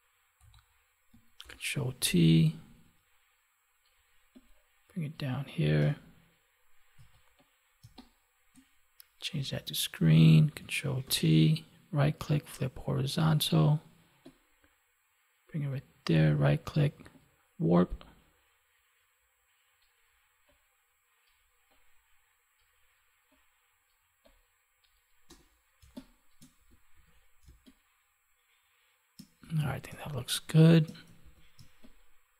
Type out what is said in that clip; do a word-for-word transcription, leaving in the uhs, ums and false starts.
Control T, bring it down here, change that to screen, Control T, right click, flip horizontal, bring it right there, right click, warp, all right, I think that looks good.